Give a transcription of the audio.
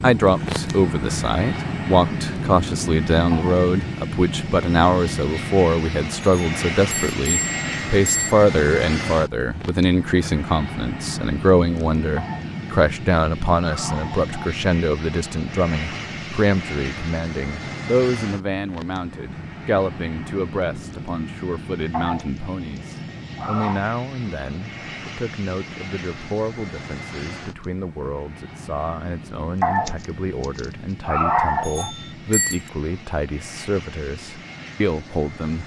I dropped over the side, walked cautiously down the road, up which but an hour or so before we had struggled so desperately, paced farther and farther, with an increasing confidence and a growing wonder, crashed down upon us an abrupt crescendo of the distant drumming, peremptory, commanding. Those in the van were mounted, galloping two abreast upon sure-footed mountain ponies. Only now and then it took note of the deplorable differences between the worlds it saw and its own impeccably ordered and tidy temple with its equally tidy servitors. He'll hold them